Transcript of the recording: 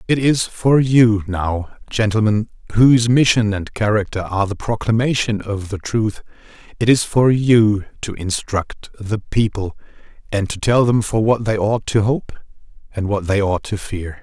It is for you now, gentlemen, whose mission and character are the proclamation of the truth. It is for you to instruct the people and to tell them for what they ought to hope and what they ought to fear.